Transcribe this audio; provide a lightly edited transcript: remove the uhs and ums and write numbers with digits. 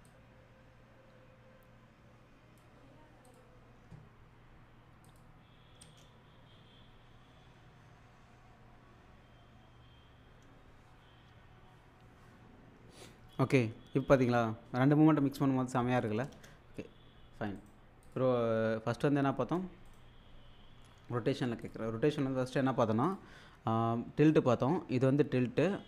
Okay, இப்போ பார்த்தீங்களா 2 மூமெண்ட்டை மிக்ஸ் பண்ணும்போது செமையாக இருக்குல்ல. Okay fine. ஃபஸ்ட்டு வந்து என்ன பார்த்தோம், ரொட்டேஷனில் கேட்குறேன். ரொட்டேஷன் வந்து ஃபஸ்ட்டு என்ன பார்த்தோன்னா டில்ட்டு பார்த்தோம். இது வந்து டில்ட்டு,